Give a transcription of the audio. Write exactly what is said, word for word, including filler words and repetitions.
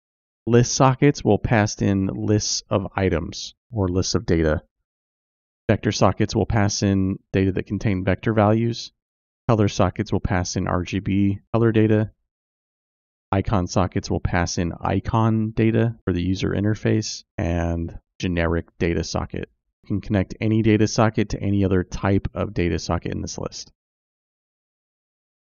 list sockets will pass in lists of items or lists of data. Vector sockets will pass in data that contain vector values. Color sockets will pass in R G B color data. Icon sockets will pass in icon data for the user interface, and generic data socket. You can connect any data socket to any other type of data socket in this list.